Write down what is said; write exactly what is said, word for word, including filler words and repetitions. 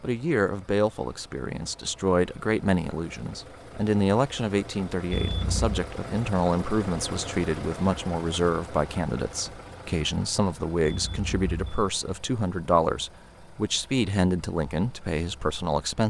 But a year of baleful experience destroyed a great many illusions, and in the election of eighteen thirty-eight, the subject of internal improvements was treated with much more reserve by candidates. On occasion, some of the Whigs contributed a purse of two hundred dollars, which Speed handed to Lincoln to pay his personal expenses.